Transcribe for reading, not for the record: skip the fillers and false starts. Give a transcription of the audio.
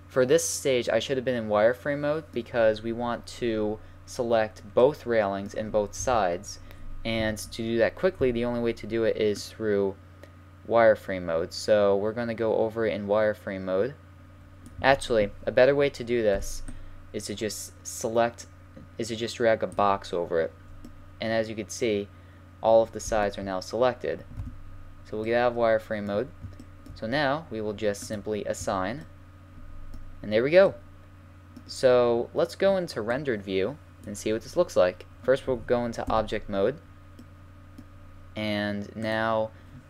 For this stage, I should have been in wireframe mode because we want to select both railings and both sides. And to do that quickly, the only way to do it is through wireframe mode. So we're going to go over it in wireframe mode. Actually, a better way to do this is to just drag a box over it. And as you can see, all of the sides are now selected. So we'll get out of wireframe mode. So now we will just simply assign. And there we go. So let's go into rendered view and see what this looks like. First we'll go into object mode. And now